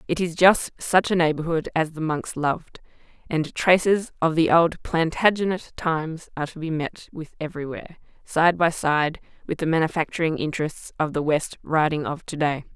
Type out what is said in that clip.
It is just such a neighbourhood as the monks loved, and traces of the old Plantagenet times are to be met with everywhere, side by side with the manufacturing interests of the West Riding of today.